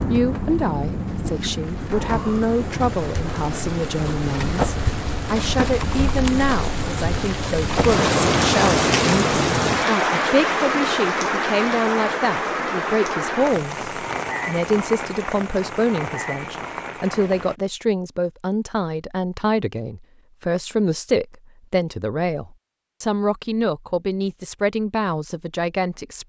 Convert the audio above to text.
"You and I," said she, "would have no trouble in passing the German lines. I shudder even now as I think of those bullets and shells beneath us." "Ah, a big heavy sheep, if he came down like that, would break his horns." Ned insisted upon postponing his lunch until they got their strings both untied and tied again, first from the stick, then to the rail. Some rocky nook or beneath the spreading boughs of a gigantic